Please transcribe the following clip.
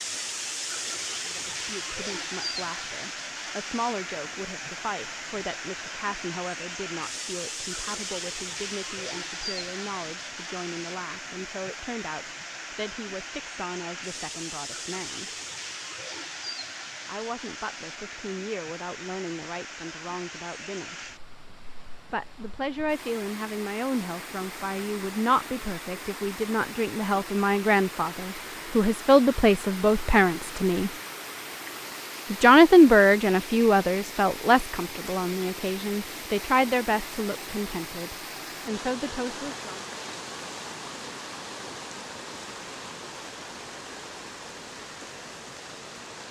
Produced much laughter. A smaller joke would have sufficed, for that Mr. Casson, however, did not feel it compatible with his dignity and superior knowledge to join in the laugh until it turned out that he was fixed on as the second broadest man. I wasn't butler 15 years without learning the rights and the wrongs about dinner. But the pleasure I feel in having my own health drunk by you would not be perfect if we did not drink the health of my grandfather, who has filled the place of both parents to me. Jonathan Burge and a few others felt less comfortable on the occasion. They tried their best to look contented, and so the toast was drunk.